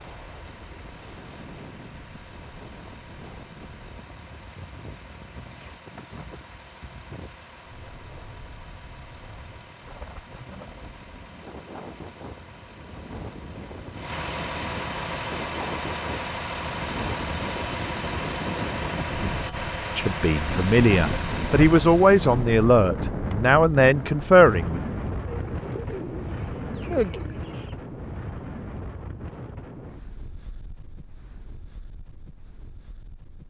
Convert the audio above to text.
Had been familiar, but he was always on the alert, now and then conferring with